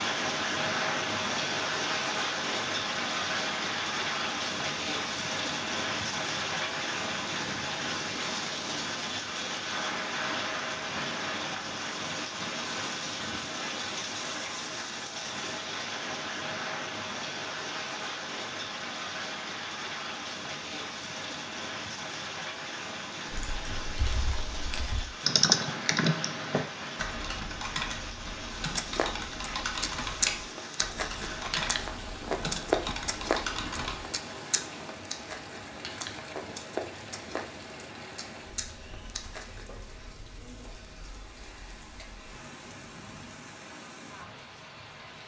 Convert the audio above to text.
(no speech)